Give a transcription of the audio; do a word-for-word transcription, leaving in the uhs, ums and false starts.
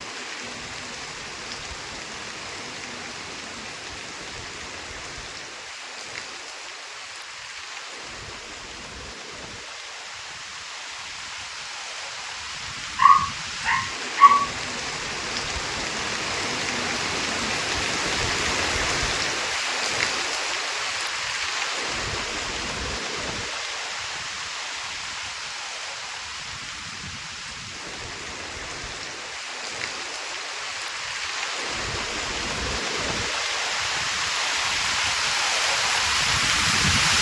(no speech)